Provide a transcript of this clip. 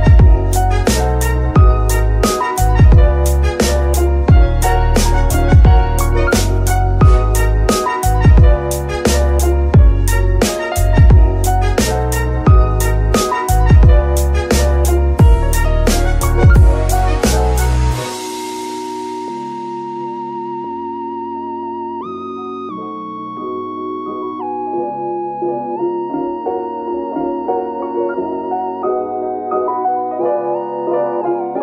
(no speech)